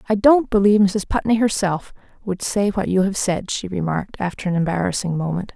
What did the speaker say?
"I don't believe Mrs. Putney herself would say what you have said," she remarked after an embarrassing moment.